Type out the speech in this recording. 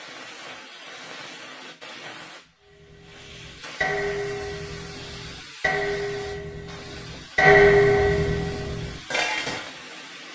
(no speech)